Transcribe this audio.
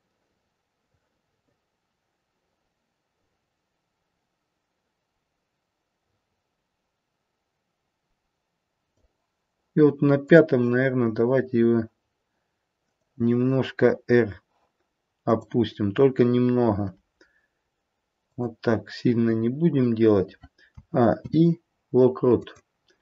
И вот на пятом, наверное, давайте его немножко R опустим, только немного. Вот так, сильно не будем делать. И локрут.